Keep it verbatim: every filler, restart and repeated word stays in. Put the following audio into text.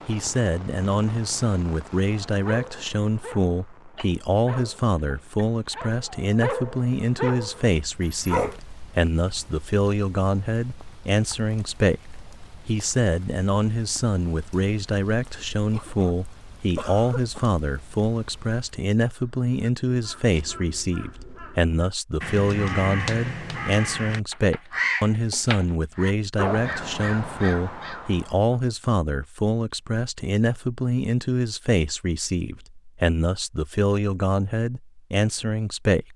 He said, and on his son with rays direct shone full, he all his Father full expressed ineffably into his face received. And thus the filial Godhead answering spake. He said, and on his Son with rays direct shone full, he all his Father full expressed ineffably into his face received. And thus the filial Godhead answering spake. On his Son with rays direct shone full, he all his Father full expressed ineffably into his face received. And thus the filial Godhead answering spake.